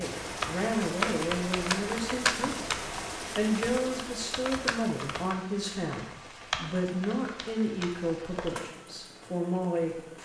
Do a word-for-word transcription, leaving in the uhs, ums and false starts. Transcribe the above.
ran away and would never see trouble. And Jones bestowed the money on his family, but not in equal proportions, for Molly